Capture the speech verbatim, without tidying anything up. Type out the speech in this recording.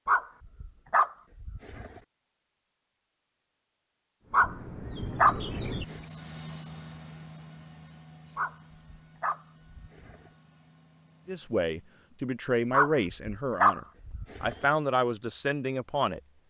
This way to betray my race in her honor. I found that I was descending upon it,